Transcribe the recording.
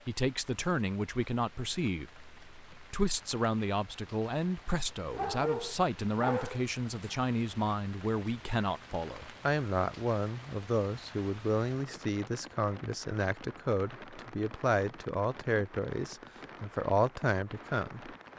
He takes the turning which we cannot perceive, twists around the obstacle, and presto, is out of sight in the ramifications of the Chinese mind where we cannot follow. I am not one of those who would willingly see this Congress enact a code to be applied to all territories and for all time to come.